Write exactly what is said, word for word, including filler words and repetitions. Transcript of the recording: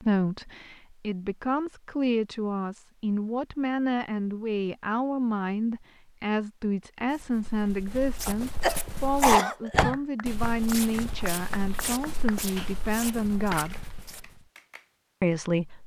Note: it becomes clear to us in what manner and way our mind, as to its essence and existence, follows from the divine nature and constantly depends on God. Seriously,